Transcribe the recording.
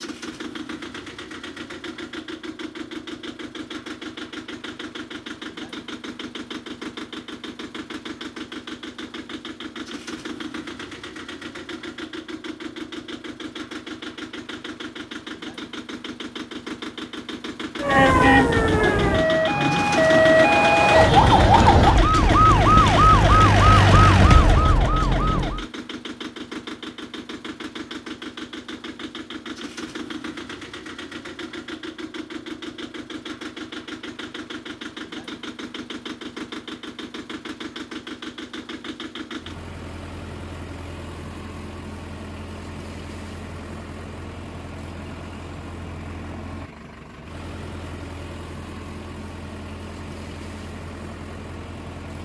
(no speech)